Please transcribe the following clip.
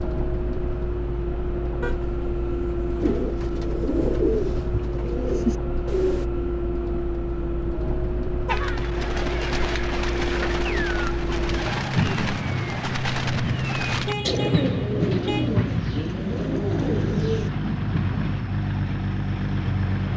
(no speech)